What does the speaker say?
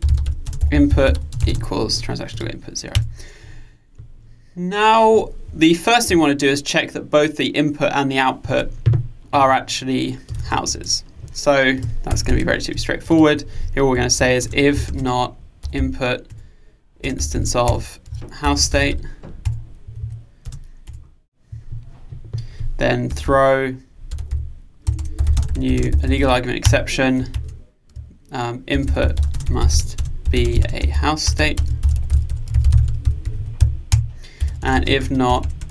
input equals transaction input 0. Now, the first thing we want to do is check that both the input and the output are actually houses. So that's going to be relatively straightforward. Here what we're going to say is if not input instance of house state, then throw new illegal argument exception, input must be a house state, and if not